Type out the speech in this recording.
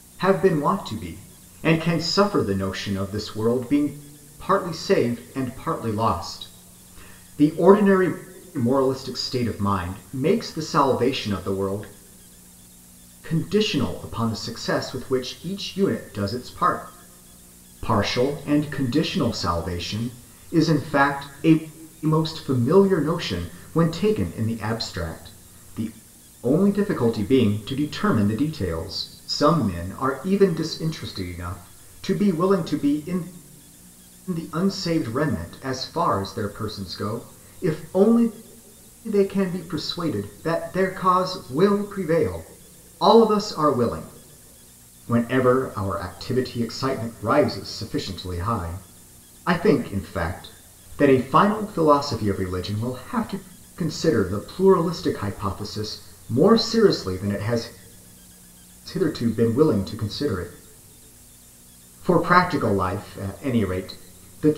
have been wont to be, and can suffer the notion of this world being partly saved and partly lost. The ordinary moralistic state of mind makes the salvation of the world conditional upon the success with which each unit does its part. Partial and conditional salvation is in fact a most familiar notion when taken in the abstract, the only difficulty being to determine the details. Some men are even disinterested enough to be willing to be in the unsaved remnant as far as their persons go, if only they can be persuaded that their cause will prevail. All of us are willing, whenever our activity excitement rises sufficiently high. I think, in fact, that a final philosophy of religion will have to consider the pluralistic hypothesis more seriously than it has hitherto been willing to consider it. For practical life, at any rate, the